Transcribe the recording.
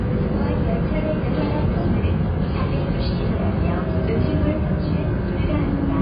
(no speech)